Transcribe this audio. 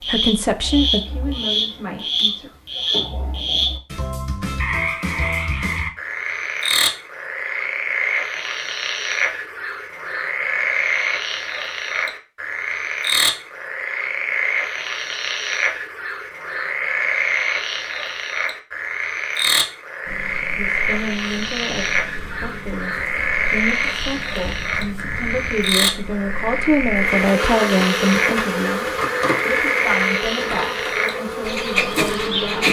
Her conception of human motives might in September previous, had been recalled to America by a telegram from the interview.